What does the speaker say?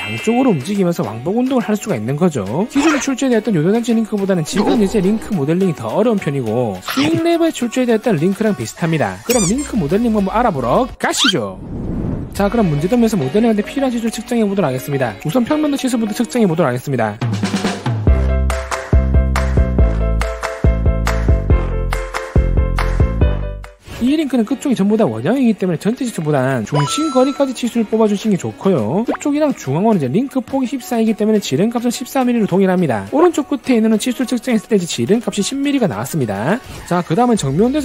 양쪽으로 움직이면서 왕복 운동을 할 수가 있는 거죠. 기존에 출시되었던 요도단지 링크보다는 지금 이제 링크 모델링이 더 어려운 편이고 스윙랩에 출시되었던 링크랑 비슷합니다. 그럼 링크 모델링 한번 알아보러 가시죠. 자, 그럼 문제점에서 모델링한테 필요한 지수를 측정해보도록 하겠습니다. 우선 평면도 치수부터 측정해보도록 하겠습니다. 이 링크는 끝쪽이 전부 다 원형이기 때문에 전체 치수보다는 중심 거리까지 치수를 뽑아주시는 게 좋고요. 끝쪽이랑 중앙원은 이제 링크 폭이 14이기 때문에 지름값은 14mm로 동일합니다. 오른쪽 끝에 있는 치수를 측정했을 때 이제 지름값이 10mm가 나왔습니다. 자, 그 다음은 정면대에서